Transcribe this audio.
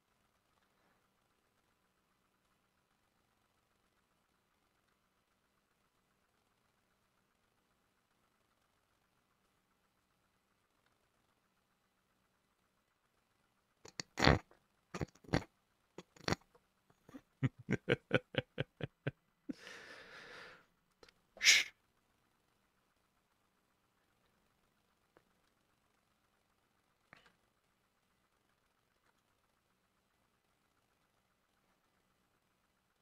(no speech)